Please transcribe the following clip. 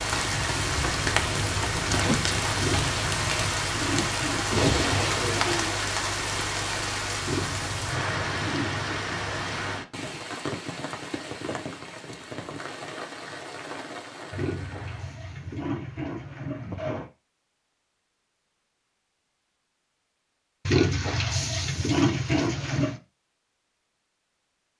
(no speech)